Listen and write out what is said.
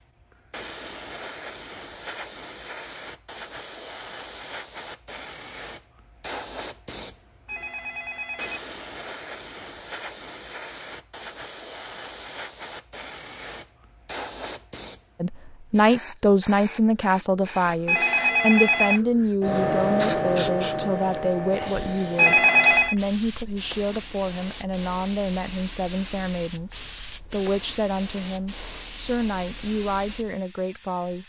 Night, those knights in the castle defy you, and defend in you ye go no further till that they wit what ye would. And then he put his shield afore him, and anon there met him 7 fair maidens, the which said unto him, Sir knight, ye ride here in a great folly,